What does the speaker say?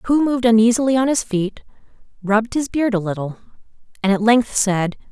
who moved uneasily on his feet, rubbed his beard a little, and at length said,